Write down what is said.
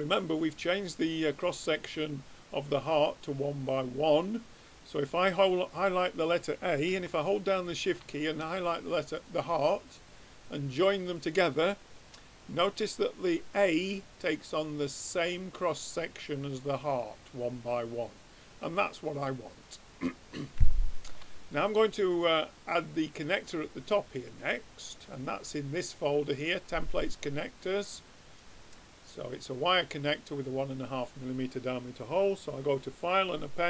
Remember, we've changed the cross section of the heart to 1 by 1. So if I highlight the letter A, and if I hold down the shift key and highlight the heart and join them together, notice that the A takes on the same cross section as the heart, 1 by 1, and that's what I want. Now I'm going to add the connector at the top here next, and that's in this folder here, templates connectors. So it's a wire connector with a 1.5mm diameter hole. So I go to File and Append.